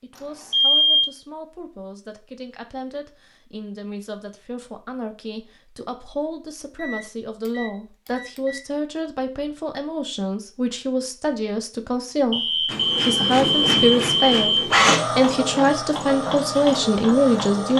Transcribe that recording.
It was, however, to small purpose that Keating attempted, in the midst of that fearful anarchy, to uphold the supremacy of the law, that he was tortured by painful emotions, which he was studious to conceal. His heart and spirits failed, and he tried to find consolation in religious duty.